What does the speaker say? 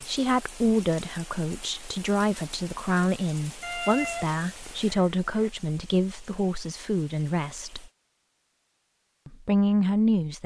She had ordered her coach to drive her to the Crown Inn. Once there, she told her coachman to give the horses food and rest, bringing her news